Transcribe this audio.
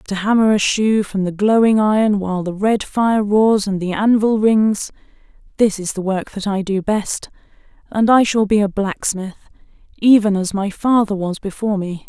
to hammer a shoe from the glowing iron while the red fire roars and the anvil rings. This is the work that I do best, and I shall be a blacksmith, even as my father was before me.